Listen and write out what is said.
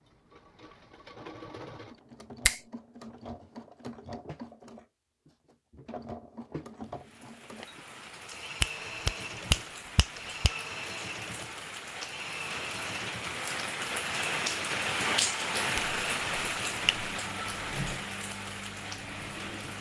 (no speech)